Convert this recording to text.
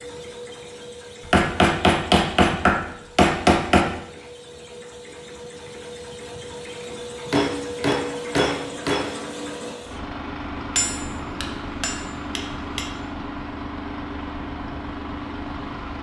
(no speech)